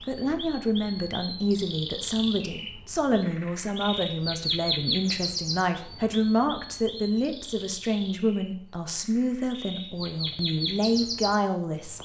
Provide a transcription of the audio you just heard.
But Lanyard remembered uneasily that somebody, Solomon or some other who must have led an interesting life, had remarked that the lips of a strange woman are smoother than oil. You lay guileless,